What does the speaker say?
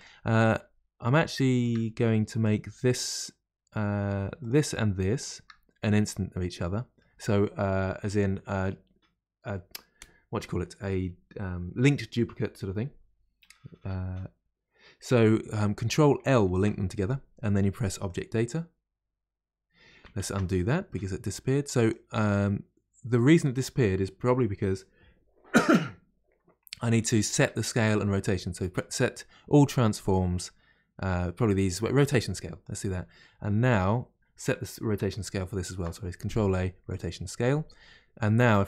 I'm actually going to make this this and this an instant of each other. So as in what do you call it? A linked duplicate sort of thing. So Control L will link them together, and then you press Object Data. Let's undo that because it disappeared. So the reason it disappeared is probably because I need to set the scale and rotation. So set all transforms, probably these, rotation scale. Let's do that. And now set the rotation scale for this as well. So it's Control A, rotation scale. And now